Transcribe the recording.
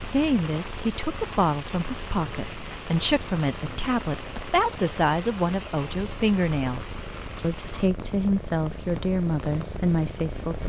Saying this, he took a bottle from his pocket, and shook from it a tablet about the size of one of Ojo's finger nails. "To take to himself your dear mother and my faithful